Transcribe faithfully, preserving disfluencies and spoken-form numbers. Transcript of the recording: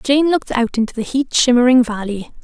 Jane looked out into the heat-shimmering valley.